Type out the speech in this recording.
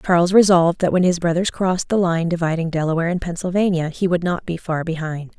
Charles resolved that when his brothers crossed the line dividing Delaware and Pennsylvania, he would not be far behind.